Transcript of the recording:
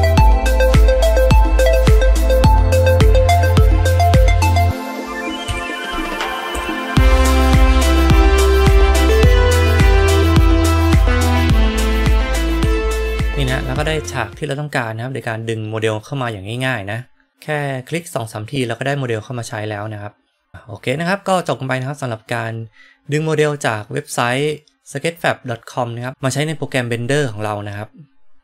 นี่นะแล้วก็ได้ฉากที่เราต้องการนะครับในการดึงโมเดลเข้ามาอย่างง่ายๆนะแค่คลิก 2-3 ทีแล้วก็ได้โมเดลเข้ามาใช้แล้วนะครับโอเคนะครับก็จบกันไปนะครับสำหรับการดึงโมเดลจากเว็บไซต์ sketchfab.com นะครับมาใช้ในโปรแกรม Blender ของเรานะครับ